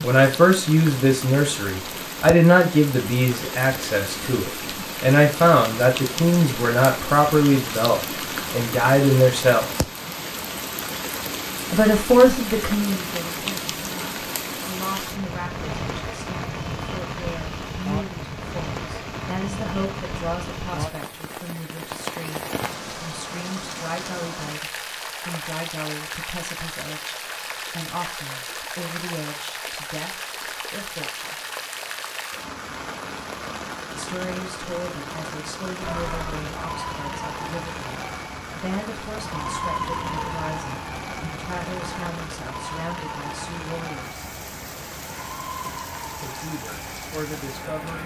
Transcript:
When I first used this nursery, I did not give the bees access to it, and I found that the queens were not properly developed and died in their cells. About a fourth of the queens were lost in the rapids which extend before they are moved to forms. That is the hope that draws the prospector from river to stream, from stream to dry gully bed, from dry gully to precipice edge, and often over the edge to death or fortune. The story is told that as they slowly move over the obstacles of the riverbed, a band of horsemen swept over the horizon, and the travelers found themselves surrounded by Sioux warriors. The fever, or the discovery